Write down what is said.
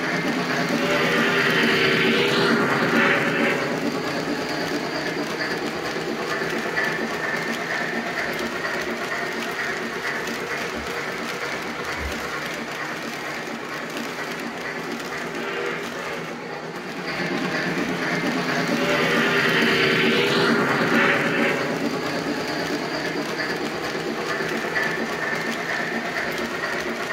(no speech)